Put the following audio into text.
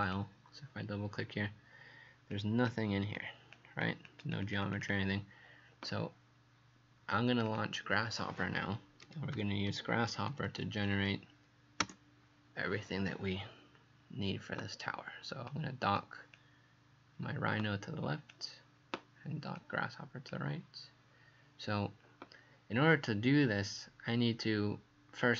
file. So if I double click here, there's nothing in here, right? No geometry or anything. So I'm going to launch Grasshopper now. And we're going to use Grasshopper to generate everything that we need for this tower. So I'm going to dock my Rhino to the left and dock Grasshopper to the right. So in order to do this, I need to first